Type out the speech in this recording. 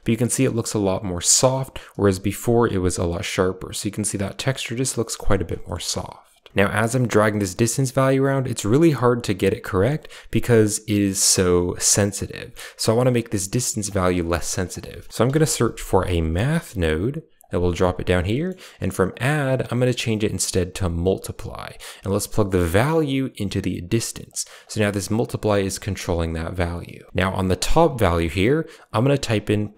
but you can see it looks a lot more soft, whereas before it was a lot sharper. So you can see that texture just looks quite a bit more soft. Now, as I'm dragging this distance value around, it's really hard to get it correct because it is so sensitive. So I want to make this distance value less sensitive. So I'm going to search for a math node. I will drop it down here, and from add, I'm going to change it instead to multiply. And let's plug the value into the distance. So now this multiply is controlling that value. Now on the top value here, I'm going to type in